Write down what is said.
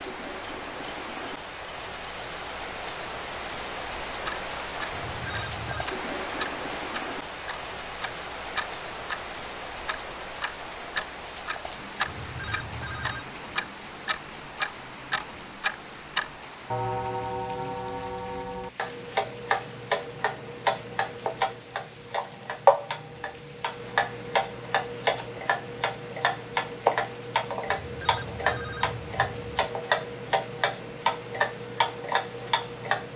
(no speech)